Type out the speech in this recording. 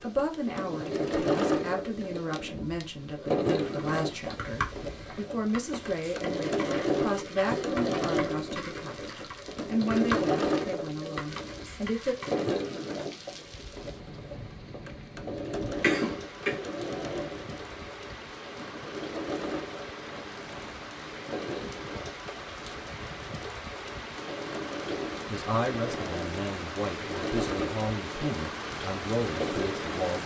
Above an hour had passed after the interruption mentioned at the beginning of the last chapter, before Mrs. Ray and Rachel crossed back from the farmhouse to the cottage, and when they went alone. And if it His eye rested on a man in white who was busily hauling a pin out of rollers against the wall